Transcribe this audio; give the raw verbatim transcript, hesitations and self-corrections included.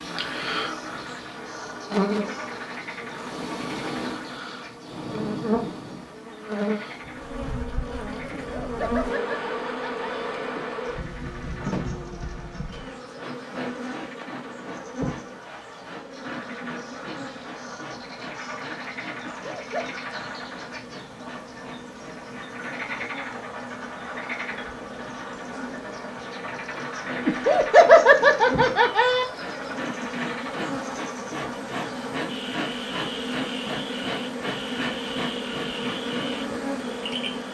(no speech)